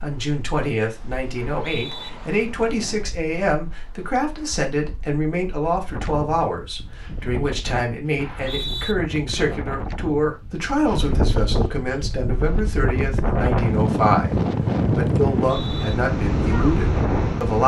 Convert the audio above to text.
On June 20th, 1908, at 8:26 a.m., the craft ascended and remained aloft for 12 hours, during which time it made an encouraging circular tour. The trials with this vessel commenced on November 30th, 1905, but ill luck had not been eluded.